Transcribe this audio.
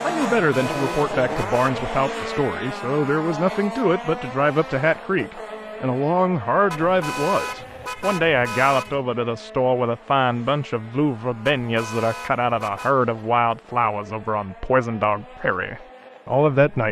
I knew better than to report back to Barnes without the story, so there was nothing to it but to drive up to Hat Creek. And a long, hard drive it was. One day I galloped over to the store with a fine bunch of blue verbenias that I cut out of a herd of wild flowers over on Poison Dog Prairie. All of that night